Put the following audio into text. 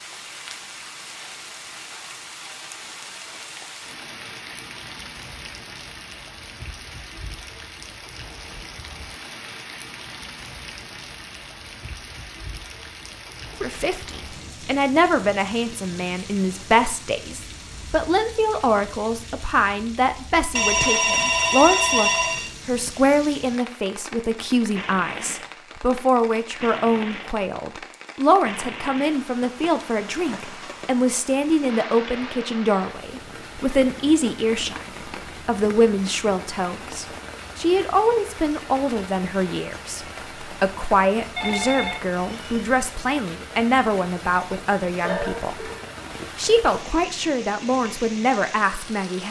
We're 50, and I'd never been a handsome man in his best days, but Linfield oracles opined that Bessie would take him. Lawrence looked her squarely in the face with accusing eyes, before which her own quailed. Lawrence had come in from the field for a drink, and was standing in the open kitchen doorway, with an easy earshot of the women's shrill tones. She had always been older than her years, a quiet, reserved girl who dressed plainly and never went about with other young people. She felt quite sure that Lawrence would never ask Maggie